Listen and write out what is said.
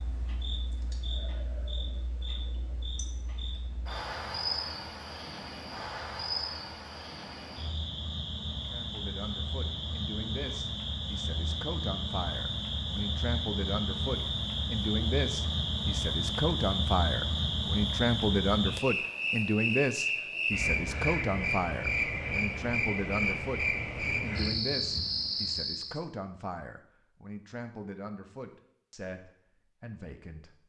Trampled it underfoot. In doing this, he set his coat on fire. When he trampled it underfoot. In doing this, he set his coat on fire. When he trampled it underfoot. In doing this, he set his coat on fire. When he trampled it underfoot. In doing this, he set his coat on fire. When he trampled it underfoot. Set and vacant.